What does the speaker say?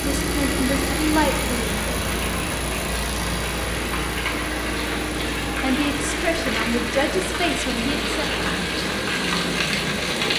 Just tighten this slightly. And the expression on the judge's face when he accepts that.